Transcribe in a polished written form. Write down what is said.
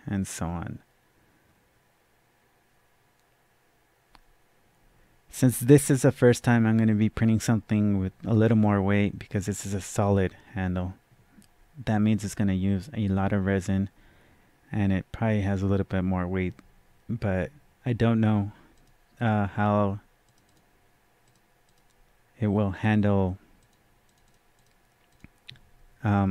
and so on. Since this is the first time I'm going to be printing something with a little more weight, because this is a solid handle, that means it's going to use a lot of resin, and it probably has a little bit more weight, but I don't know how it will handle